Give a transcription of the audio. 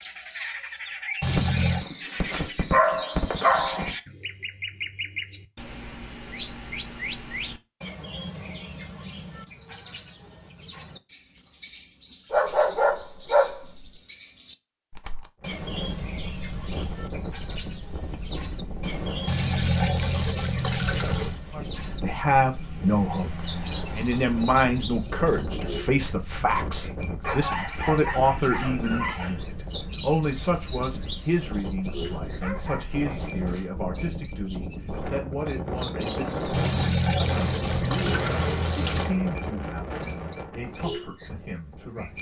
They have no hope, and in their minds no courage to face the facts. This is for the author even ended. Only such was his reading of life, and such his theory of artistic duty, that what it was a bitter it seemed to have been a comfort to him to write.